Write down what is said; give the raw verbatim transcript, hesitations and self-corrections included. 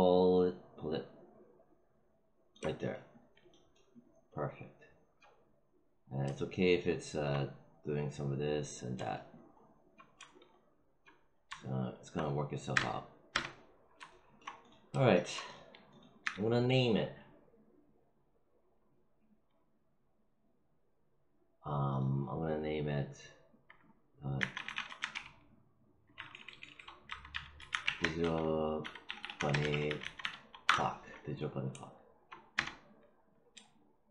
pull it, pull it, right there. Perfect. And it's okay if it's uh, doing some of this and that. Uh, it's gonna work itself out. All right, I'm gonna name it. Um, I'm gonna name it uh, Digital Bunny Clock. Digital Bunny Clock.